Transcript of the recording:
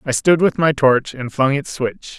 I stood with my torch and flung its switch.